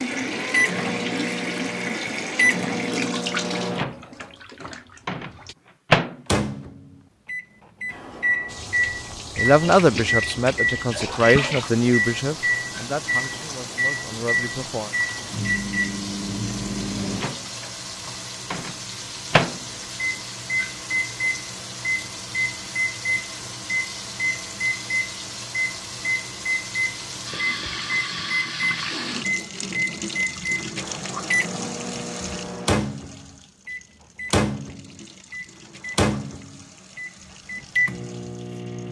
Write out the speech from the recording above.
Eleven other bishops met at the consecration of the new bishop, and that function was most honorably performed.